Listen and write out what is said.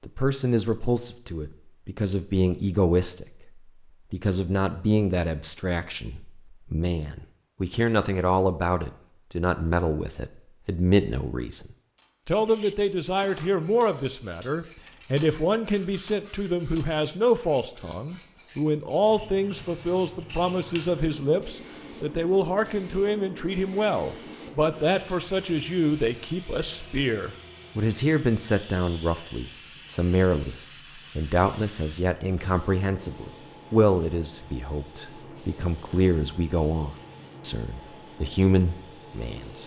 The person is repulsive to it because of being egoistic, because of not being that abstraction, man. We care nothing at all about it, do not meddle with it, admit no reason. Tell them that they desire to hear more of this matter, and if one can be sent to them who has no false tongue, who in all things fulfills the promises of his lips, that they will hearken to him and treat him well, but that for such as you they keep a spear. What has here been set down roughly, summarily, and doubtless as yet incomprehensibly, will, it is to be hoped, become clear as we go on. Concern the human man's.